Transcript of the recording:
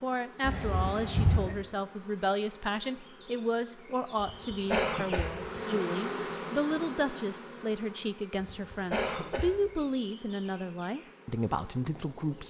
For, after all, as she told herself with rebellious passion, it was, or ought to be, her will. Julie, the little Duchess, laid her cheek against her friend's. Do you believe in another life? About in little groups